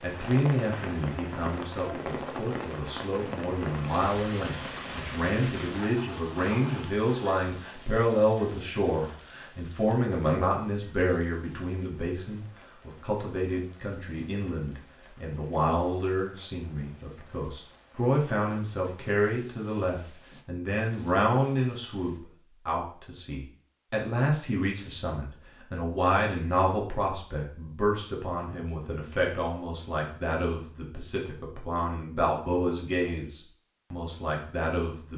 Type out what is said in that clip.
At 3 in the afternoon, he found himself at the foot of a slope more than a mile in length, which ran to the ridge of a range of hills lying parallel with the shore and forming a monotonous barrier between the basin of cultivated country inland and the wilder scenery of the coast. Croy found himself carried to the left and then round in a swoop out to sea. At last he reached the summit, and a wide and novel prospect burst upon him with an effect almost like that of the Pacific upon Balboa's gaze, almost like that of the